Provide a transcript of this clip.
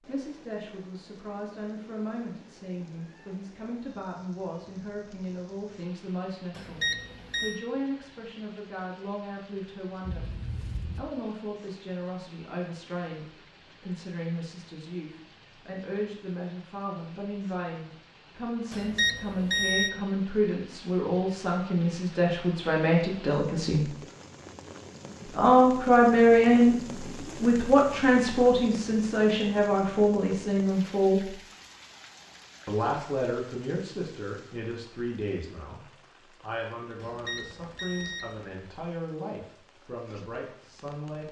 Mrs. Dashwood was surprised only for a moment at seeing him, for his coming to Barton was, in her opinion, of all things, the most natural. Her joy and expression of regard long outlived her wonder. Elinor thought this generosity overstrained, considering her sister's youth, and urged the matter farther, but in vain. Common sense, common care, common prudence were all sunk in Mrs. Dashwood's romantic delicacy. "Oh," cried Marianne, "with what transporting sensation have I formerly seen them fall!" The last letter from your sister, it is 3 days now. I have undergone the sufferings of an entire life, from the bright sunlight